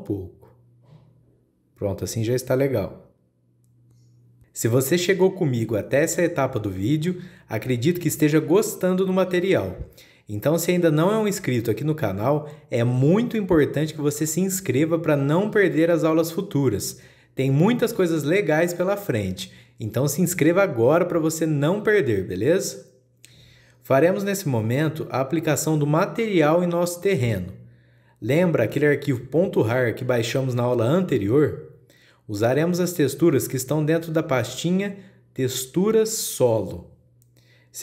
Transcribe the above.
pouco. Pronto, assim já está legal. Se você chegou comigo até essa etapa do vídeo, acredito que esteja gostando do material. Então, se ainda não é um inscrito aqui no canal, é muito importante que você se inscreva para não perder as aulas futuras. Tem muitas coisas legais pela frente, então se inscreva agora para você não perder, beleza? Faremos nesse momento a aplicação do material em nosso terreno. Lembra aquele arquivo .rar que baixamos na aula anterior? Usaremos as texturas que estão dentro da pastinha Texturas Solo.